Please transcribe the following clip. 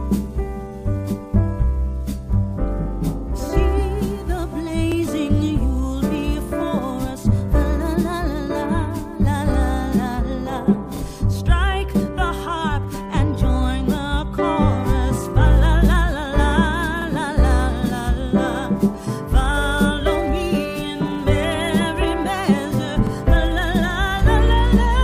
(no speech)